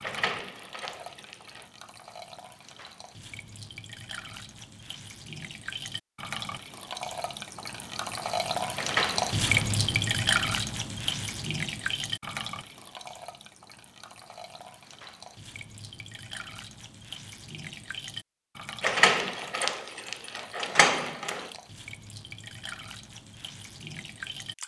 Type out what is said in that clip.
(no speech)